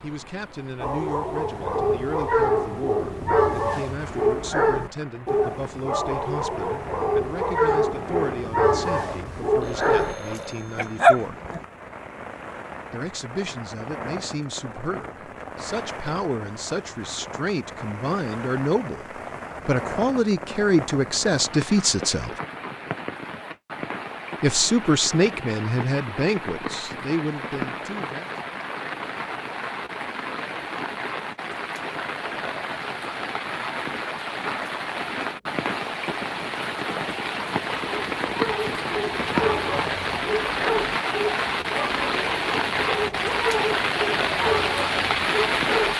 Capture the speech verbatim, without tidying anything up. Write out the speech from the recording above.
He was captain in a New York regiment in the early part of the war, and became afterwards superintendent of the Buffalo State Hospital and recognized authority on insanity before his death in eighteen ninety-four. Their exhibitions of it may seem superb. Such power and such restraint combined are noble, but a quality carried to excess defeats itself. If super snake men had had banquets, they wouldn't have been too bad.